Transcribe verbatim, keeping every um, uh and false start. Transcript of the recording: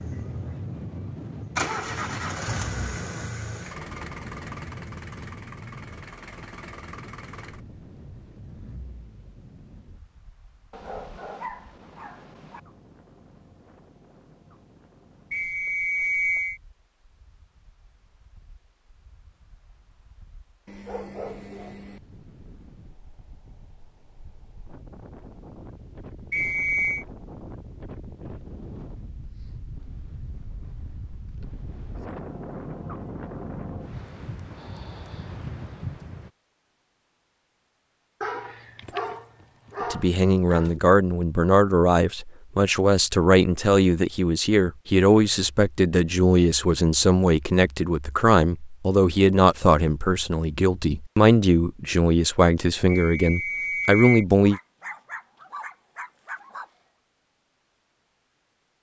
To be hanging around the garden when Bernard arrived, much less to write and tell you that he was here. He had always suspected that Julius was in some way connected with the crime, although he had not thought him personally guilty. Mind you, Julius wagged his finger again, I really believe